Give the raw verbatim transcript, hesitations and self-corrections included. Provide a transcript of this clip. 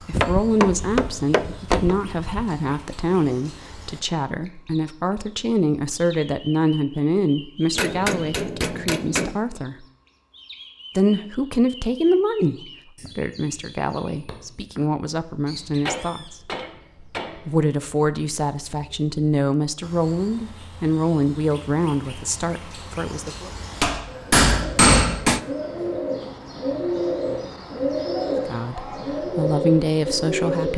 If Roland was absent, he could not have had half the town in to chatter, and if Arthur Channing asserted that none had been in, Mister Galloway could give credence to Arthur. Then who can have taken the money? Muttered Mister Galloway, speaking what was uppermost in his thoughts. Would it afford you satisfaction to know, Mister Roland? And Roland wheeled round with a start, for it was the God, a loving day of social happiness.